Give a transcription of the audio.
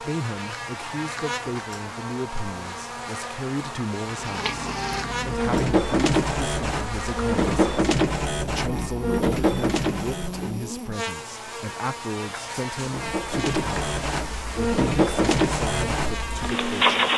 Bayham, accused of favoring the new opinions, was carried to More's house, and having his accomplices, also ordered him to be whipped in his presence, and afterwards sent him to the tower, where he himself saw him put to the prison.